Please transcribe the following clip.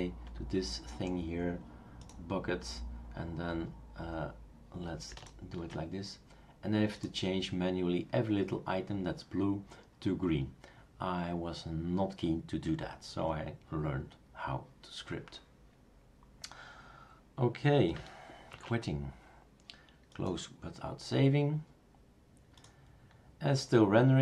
to this thing here, bucket, and then let's do it like this. And then I have to change manually every little item that's blue to green. I was not keen to do that, so I learned how to script. Okay, quitting. Close without saving. And still rendering.